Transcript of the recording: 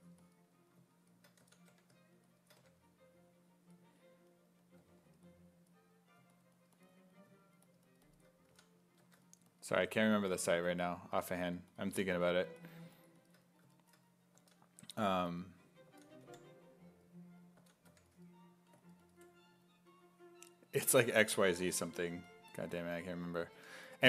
Sorry, I can't remember the site right now offhand. I'm thinking about it. It's like XYZ something. God damn it, I can't remember.